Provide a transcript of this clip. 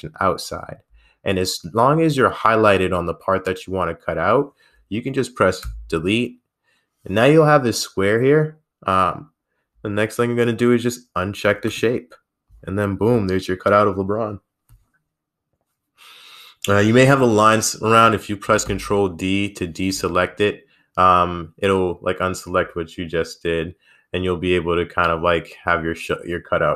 outside. And as long as you're highlighted on the part that you want to cut out, you can just press delete. And now you'll have this square here. The next thing you're going to do is just uncheck the shape. And then boom, there's your cutout of LeBron. You may have the lines around. If you press Control D to deselect it, it'll like unselect what you just did, and you'll be able to kind of like have your cutout.